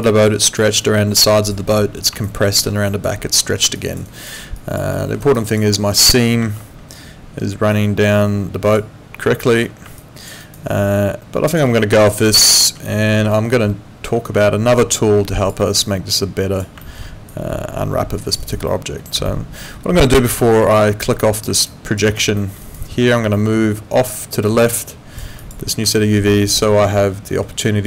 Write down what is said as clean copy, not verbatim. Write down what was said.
the boat, it's stretched around the sides of the boat, it's compressed, and around the back it's stretched again. The important thing is my seam is running down the boat correctly, but I think I'm going to go off this, and I'm going to talk about another tool to help us make this a better unwrap of this particular object. So what I'm going to do before I click off this projection here, I'm going to move off to the left this new set of UVs so I have the opportunity